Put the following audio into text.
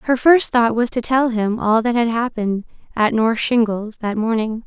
Her first thought was to tell him all that had happened at North Shingles that morning.